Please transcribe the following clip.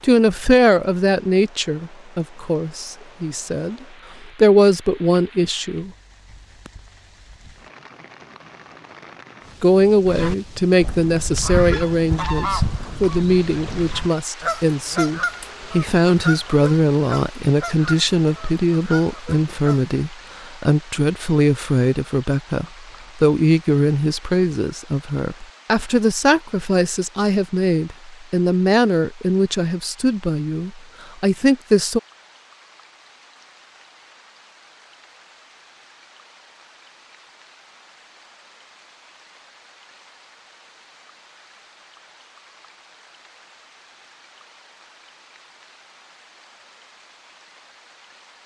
To an affair of that nature, of course, he said, there was but one issue. Going away to make the necessary arrangements for the meeting which must ensue. He found his brother-in-law in a condition of pitiable infirmity, and dreadfully afraid of Rebecca, though eager in his praises of her. After the sacrifices I have made, and the manner in which I have stood by you, I think this